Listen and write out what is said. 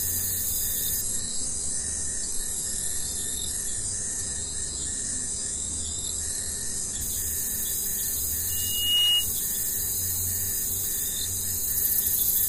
(no speech)